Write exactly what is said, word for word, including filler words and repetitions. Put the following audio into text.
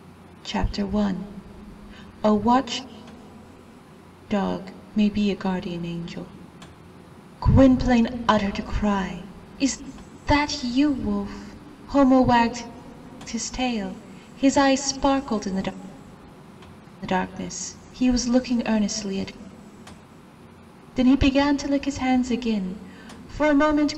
Chapter one. A watchdog may be a guardian angel. Gwynplaine uttered a cry. "Is that you, Wolf?" Homo wagged his tail. His eyes sparkled in the, dark the darkness. He was looking earnestly at me. Then he began to lick his hands again. For a moment